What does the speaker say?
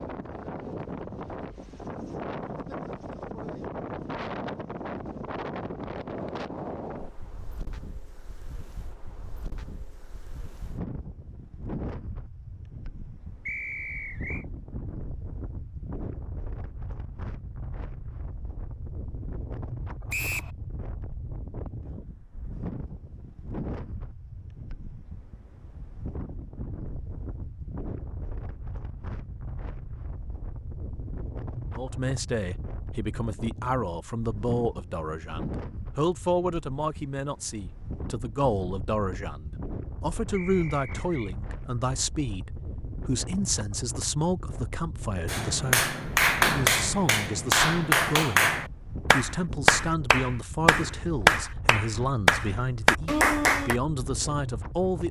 May stay, he becometh the arrow from the bow of Dorozhand. Hurled forward at a mark he may not see, to the goal of Dorozhand. Offer to Rune thy toiling and thy speed, whose incense is the smoke of the campfire to the south, whose song is the sound of going, whose temples stand beyond the farthest hills and his lands behind the east, beyond the sight of all the